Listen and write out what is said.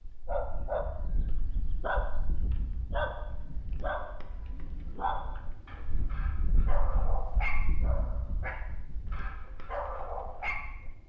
(no speech)